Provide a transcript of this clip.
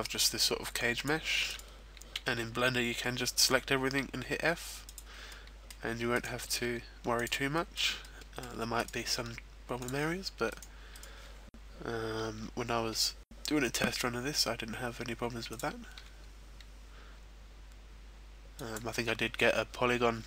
just this sort of cage mesh, and in Blender you can just select everything and hit F, and you won't have to worry too much. There might be some problem areas, but when I was doing a test run of this I didn't have any problems with that. I think I did get a polygon